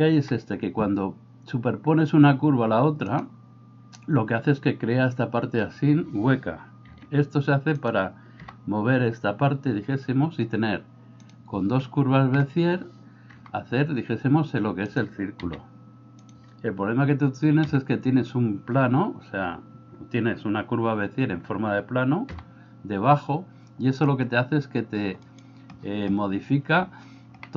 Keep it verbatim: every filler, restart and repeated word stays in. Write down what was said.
que hay es este, que cuando superpones una curva a la otra, lo que hace es que crea esta parte así hueca. Esto se hace para mover esta parte, dijésemos, y tener con dos curvas Bézier, hacer, dijésemos, lo que es el círculo. El problema que tú tienes es que tienes un plano, o sea, tienes una curva Bézier en forma de plano debajo, y eso lo que te hace es que te eh, modifica